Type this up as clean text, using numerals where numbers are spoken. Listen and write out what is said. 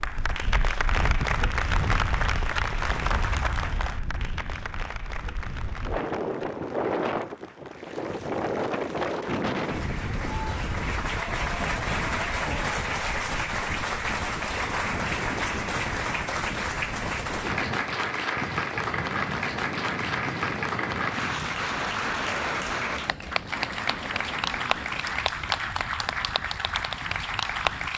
(no speech)